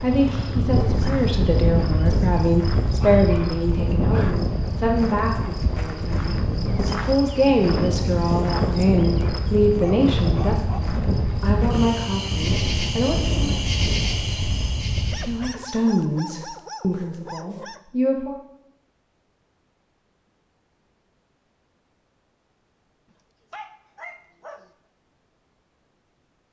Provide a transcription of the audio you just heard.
Kali, isa sa spiritualidad rumor grabe Sperry being taken home 7 basketballs and it's a full game whisper all that rain leave the nation desolate. I want my coffee. I know it's not you like stones, in principle. You report